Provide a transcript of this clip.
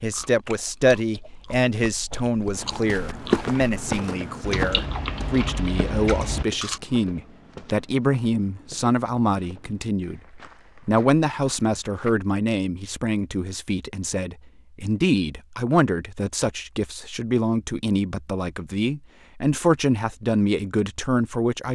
His step was steady, and his tone was clear, menacingly clear. Reached me, O auspicious king, that Ibrahim, son of Al-Mahdi, continued. Now when the housemaster heard my name, he sprang to his feet and said, Indeed, I wondered that such gifts should belong to any but the like of thee, and fortune hath done me a good turn for which I